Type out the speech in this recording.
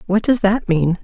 What does that mean?